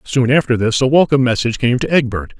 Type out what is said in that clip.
Soon after this, a welcome message came to Egbert,